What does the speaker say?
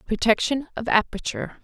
Protection of aperture.